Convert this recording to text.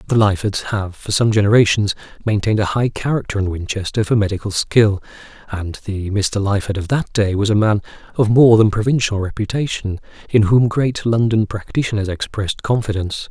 The Lyfords have, for some generations, maintained a high character in Winchester for medical skill, and the Mr. Lyford of that day was a man of more than provincial reputation, in whom great London practitioners expressed confidence.